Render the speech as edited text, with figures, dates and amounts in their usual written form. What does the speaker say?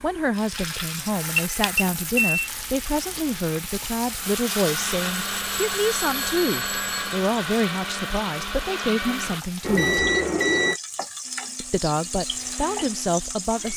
When her husband came home and they sat down to dinner, they presently heard the crab's little voice saying, "Give me some too." They were all very much surprised, but they gave him something to eat. The dog but found himself above a